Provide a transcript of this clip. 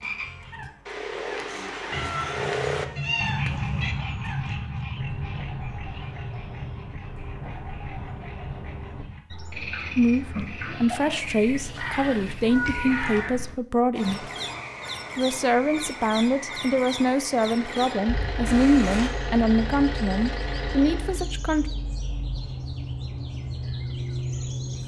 Move, and fresh trays covered with dainty pink papers were brought in. Where servants abounded and there was no servant problem, as in England and on the continent, the need for such